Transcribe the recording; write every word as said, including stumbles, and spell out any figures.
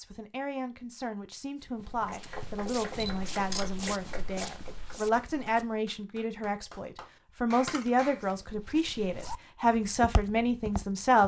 with an airy unconcern which seemed to imply that a little thing like that wasn't worth a dare. Reluctant admiration greeted her exploit, for most of the other girls could appreciate it, having suffered many things themselves